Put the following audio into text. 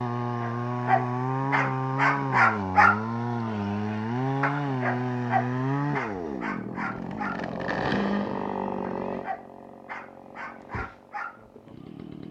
(no speech)